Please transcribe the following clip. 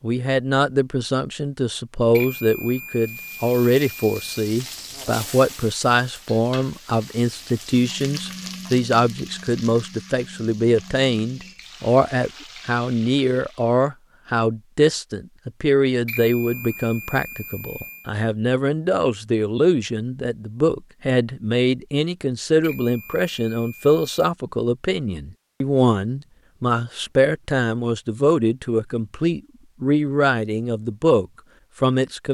We had not the presumption to suppose that we could already foresee by what precise form of institutions these objects could most effectually be attained, or at how near or how distant a period they would become practicable. I have never indulged the illusion that the book had made any considerable impression on philosophical opinion. 1. My spare time was devoted to a complete rewriting of the book from its